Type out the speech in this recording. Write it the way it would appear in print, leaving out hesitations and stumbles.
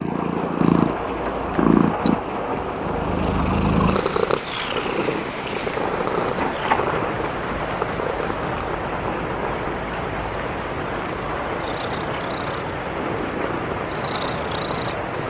(no speech)